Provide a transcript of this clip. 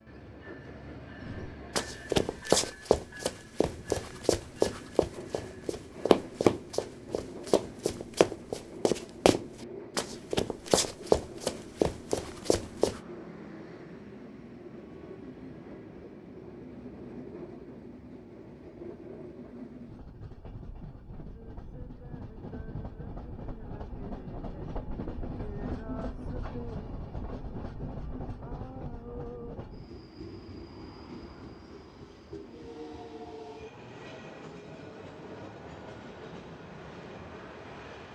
(no speech)